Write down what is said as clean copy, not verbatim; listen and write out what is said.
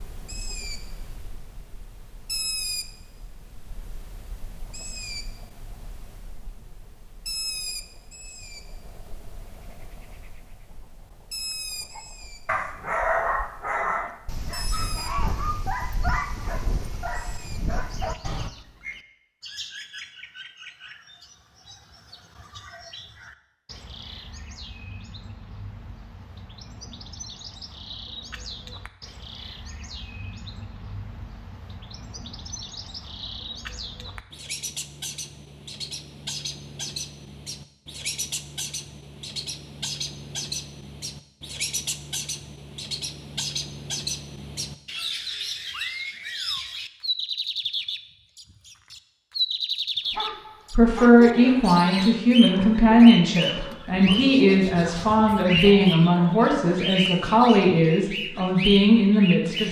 Prefer equine to human companionship, and he is as fond of being among horses as the collie is of being in the midst of